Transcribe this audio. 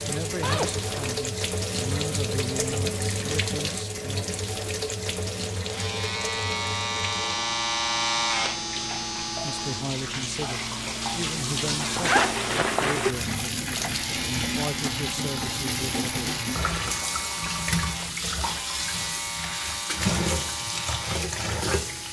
Whenever it happens, remember the must be highly considered. Even his own self, why did his services with everything?